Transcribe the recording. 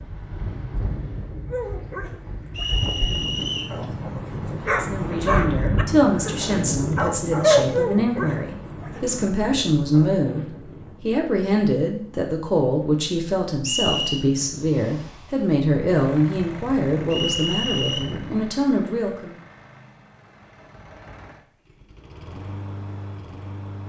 There's no rejoinder till Mr. Shenstone puts it in the shape of an inquiry. His compassion was moved. He apprehended that the cold, which he felt himself to be severe, had made her ill, and he inquired what was the matter with her, in a tone of real